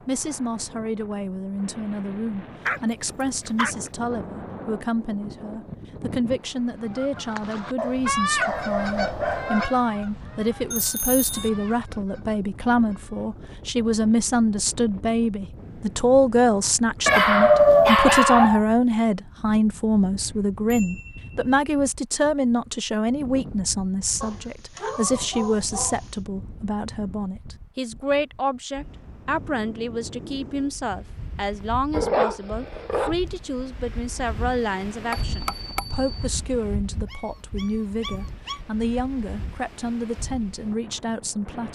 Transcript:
Mrs. Moss hurried away with her into another room and expressed to Mrs. Tulliver, who accompanied her, the conviction that the dear child had good reasons for crying, implying that if it was supposed to be the rattle that baby clamoured for, she was a misunderstood baby. The tall girl snatched the bonnet and put it on her own head, hind foremost, with a grin. But Maggie was determined not to show any weakness on this subject, as if she were susceptible about her bonnet. His great object, apparently, was to keep himself, as long as possible, free to choose between several lines of action. Poke the skewer into the pot with new vigour, and the younger crept under the tent and reached out some platters.